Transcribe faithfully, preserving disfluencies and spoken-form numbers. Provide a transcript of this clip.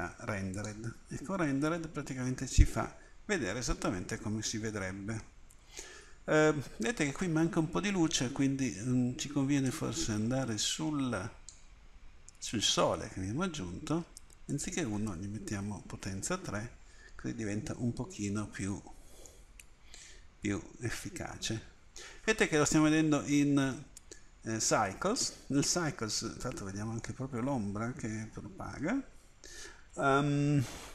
rendered. E con rendered praticamente ci fa vedere esattamente come si vedrebbe. Eh, vedete che qui manca un po' di luce, quindi um, ci conviene forse andare sul, sul sole che abbiamo aggiunto, anziché uno gli mettiamo potenza tre, così diventa un pochino più, più efficace. Vedete che lo stiamo vedendo in eh, Cycles. Nel Cycles, infatti vediamo anche proprio l'ombra che propaga. Um,